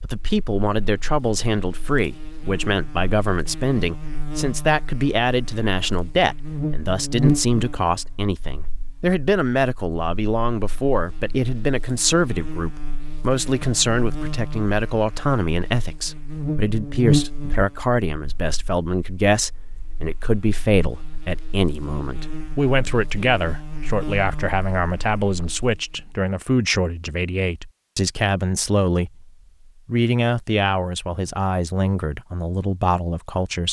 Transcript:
but the people wanted their troubles handled free, which meant by government spending, since that could be added to the national debt, and thus didn't seem to cost anything. There had been a medical lobby long before, but it had been a conservative group, mostly concerned with protecting medical autonomy and ethics. But it had pierced the pericardium, as best Feldman could guess, and it could be fatal at any moment. We went through it together, shortly after having our metabolism switched during the food shortage of '88. His cabin slowly, reading out the hours while his eyes lingered on the little bottle of culture